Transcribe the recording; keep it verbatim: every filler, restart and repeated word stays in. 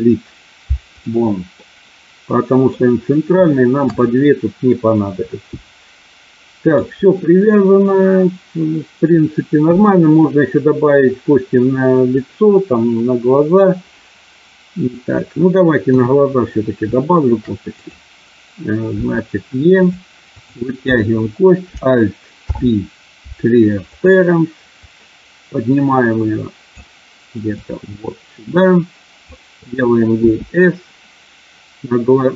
лист бонус. Потому что им центральный нам по две тут не понадобится. Так, все привязано. В принципе, нормально. Можно еще добавить кости на лицо, там, на глаза. Так, ну давайте на глаза все-таки добавлю косточки. Значит, Е. Вытягиваем кость. Alt P Clear Parent. Поднимаем ее где-то вот сюда. Делаем ей S. На,